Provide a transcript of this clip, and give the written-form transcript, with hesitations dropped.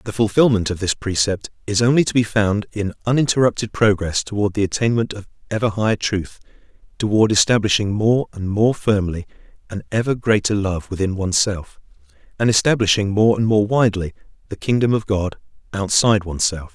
The fulfillment of this precept is only to be found in uninterrupted progress toward the attainment of ever higher truth, toward establishing more and more firmly an ever greater love within oneself, and establishing more and more widely the kingdom of God outside oneself.